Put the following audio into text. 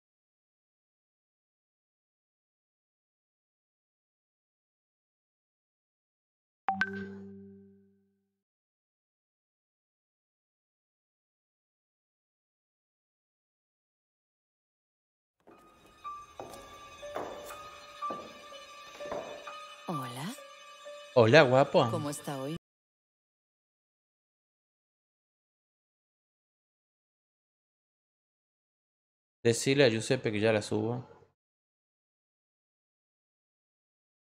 Hola. Hola, guapo. ¿Cómo está hoy? Decirle a Giuseppe que ya la subo.